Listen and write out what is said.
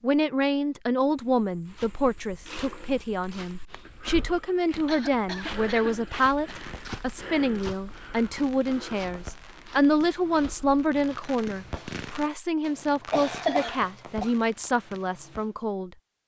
When it rained, an old woman, the portress, took pity on him. She took him into her den, where there was a pallet, a spinning wheel, and 2 wooden chairs, and the little one slumbered in a corner, pressing himself close to the cat that he might suffer less from cold.